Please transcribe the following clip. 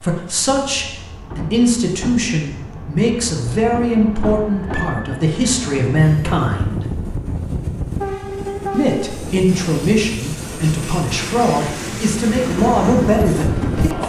For such an institution makes a very important part of the history of mankind. Mit intromission and to punish fraud is to make law no better than